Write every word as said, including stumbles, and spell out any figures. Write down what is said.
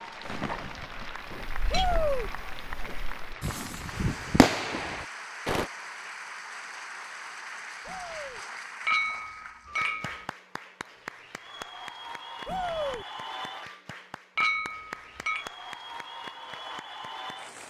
(no speech)